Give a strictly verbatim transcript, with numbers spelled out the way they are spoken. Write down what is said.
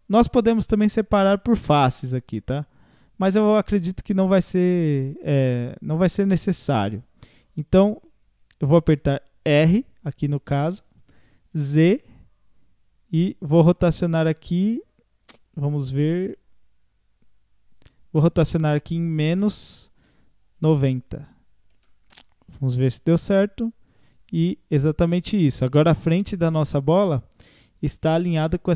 Nós podemos também separar por faces aqui, tá? Mas eu acredito que não vai ser, é, não vai ser necessário. Então, eu vou apertar R, aqui no caso, Z, e vou rotacionar aqui, vamos ver, vou rotacionar aqui em menos noventa. Vamos ver se deu certo. E exatamente isso. Agora a frente da nossa bola está alinhada com